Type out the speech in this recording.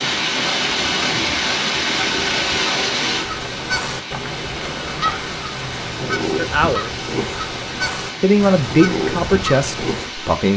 Ow. Hitting on a big copper chest. Talking